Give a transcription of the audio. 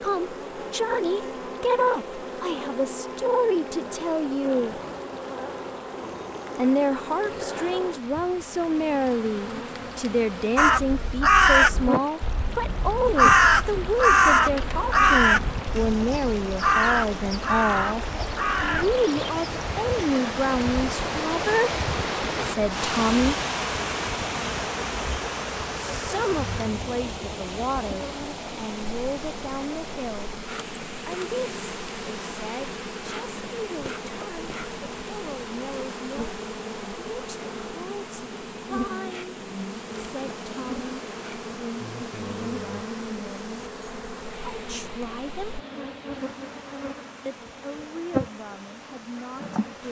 Johnny, get up! I have a story to tell you. And their harp strings rung so merrily, to their dancing feet so small, but oh, the words of their talking were merrier far than all. "We are the enemy, Brownie's father," said Tommy. "Some of them played with the water and rolled it down the hill. And this," they said, "just below Tom, the poor old miller's mill." "Won't the words rhyme?" said Tommy, twinkling dark eyes. "I'll try them." The real Brownie had not